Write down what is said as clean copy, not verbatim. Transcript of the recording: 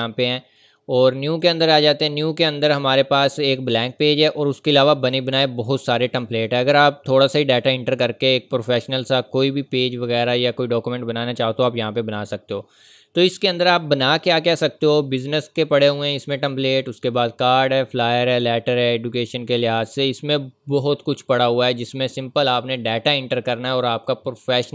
यहाँ पे हैं। और न्यू के अंदर आ जाते हैं। न्यू के अंदर हमारे पास एक ब्लैंक पेज है और उसके अलावा बने बनाए बहुत सारे टेम्पलेट है। अगर आप थोड़ा सा ही डाटा इंटर करके एक प्रोफेशनल सा कोई भी पेज वगैरह या कोई डॉक्यूमेंट बनाना चाहो तो आप यहाँ पे बना सकते हो। तो इसके अंदर आप बना क्या सकते हो, बिज़नेस के पड़े हुए हैं इसमें टेम्पलेट, उसके बाद कार्ड है, फ्लायर है, लेटर है, एजुकेशन के लिहाज से इसमें बहुत कुछ पड़ा हुआ है जिसमें सिंपल आपने डाटा इंटर करना है और आपका प्रोफेशनल